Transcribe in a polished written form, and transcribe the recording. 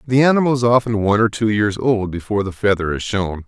The animal is often 1 or 2 years old before the feather is shown.